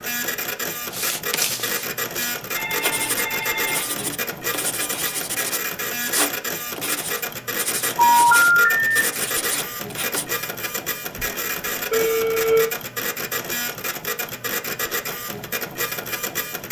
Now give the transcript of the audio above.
(no speech)